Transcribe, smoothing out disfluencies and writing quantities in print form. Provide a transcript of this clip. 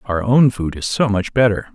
Our own food is so much better.